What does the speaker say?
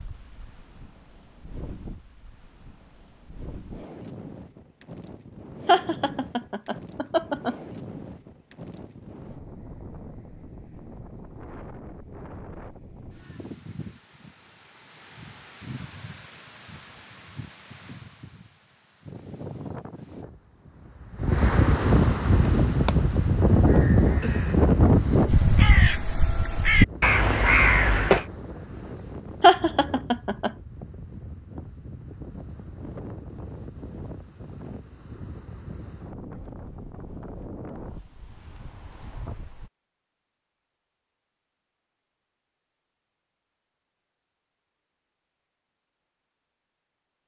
(no speech)